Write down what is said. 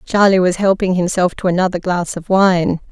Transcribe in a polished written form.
Charlie was helping himself to another glass of wine.